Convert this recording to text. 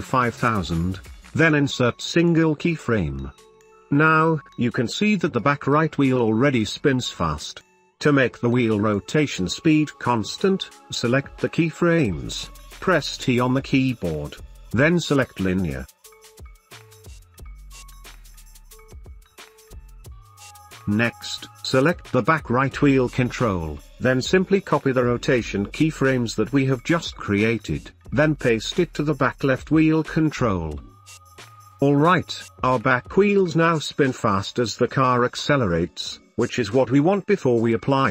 5000, then insert single keyframe. Now, you can see that the back right wheel already spins fast. To make the wheel rotation speed constant, select the keyframes, press T on the keyboard, then select linear. Next, select the back right wheel control, then simply copy the rotation keyframes that we have just created, then paste it to the back left wheel control. Alright, our back wheels now spin fast as the car accelerates, which is what we want before we apply